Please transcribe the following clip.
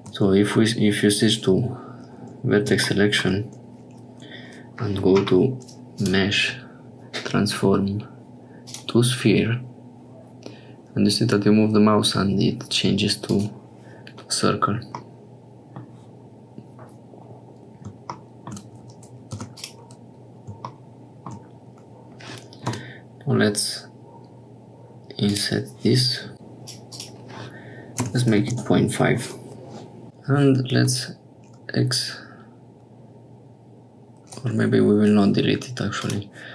So if you switch to vertex selection and go to mesh, transform to sphere, and you see that you move the mouse and it changes to a circle. Now let's inset this. Let's make it 0.5 and let's or maybe we will not delete it actually.